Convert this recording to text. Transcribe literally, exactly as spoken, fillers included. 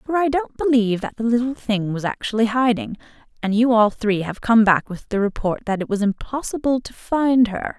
for I don't believe that the little thing was actually hiding, and you all three have come back with the report that it was impossible to find her.